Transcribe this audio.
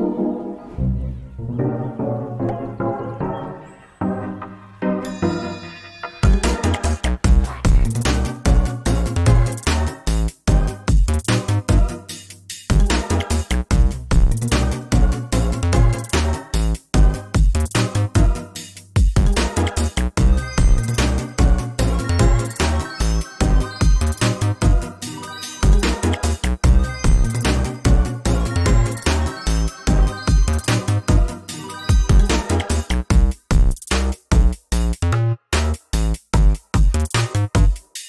(no speech)